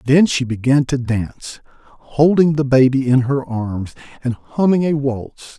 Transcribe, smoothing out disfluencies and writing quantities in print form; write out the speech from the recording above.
Then she began to dance, holding the baby in her arms and humming a waltz